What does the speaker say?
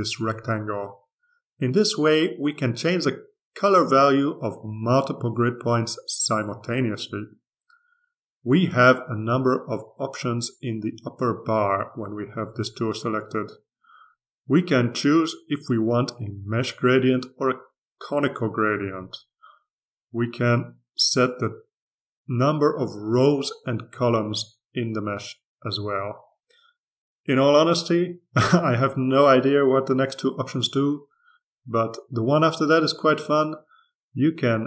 this rectangle. In this way, we can change the color value of multiple grid points simultaneously. We have a number of options in the upper bar when we have this tool selected. We can choose if we want a mesh gradient or a conical gradient. We can set the number of rows and columns in the mesh as well. In all honesty, I have no idea what the next two options do, but the one after that is quite fun. You can